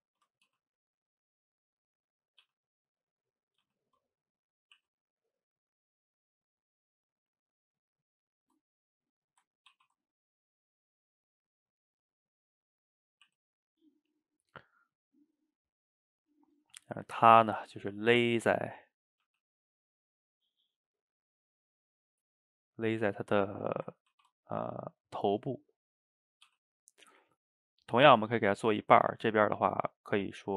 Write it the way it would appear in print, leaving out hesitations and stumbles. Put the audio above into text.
它呢就是勒在它的头部。同样我们可以给它做一半，这边的话可以说